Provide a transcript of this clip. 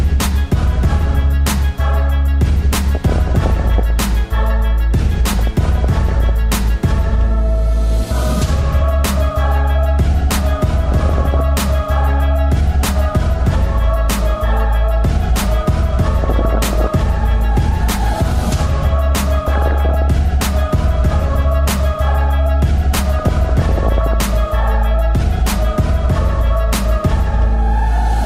(no speech)